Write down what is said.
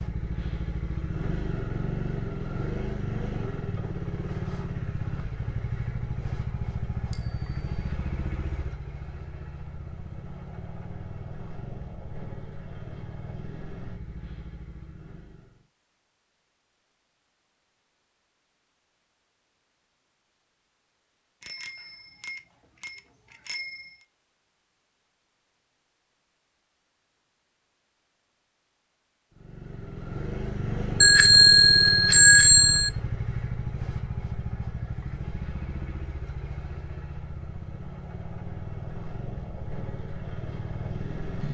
(no speech)